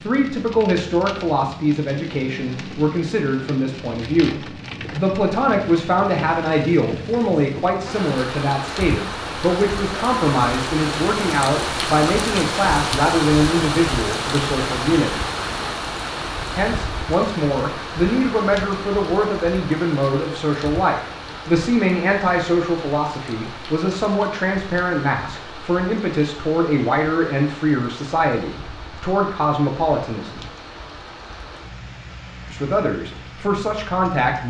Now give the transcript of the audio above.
Three typical historic philosophies of education were considered from this point of view. The Platonic was found to have an ideal formally quite similar to that stated, but which was compromised in its working out by making a class rather than an individual the social unit. Hence, once more, the need of a measure for the worth of any given mode of social life. The seeming anti-social philosophy was a somewhat transparent mask for an impetus toward a wider and freer society, toward cosmopolitanism. With others, for such contact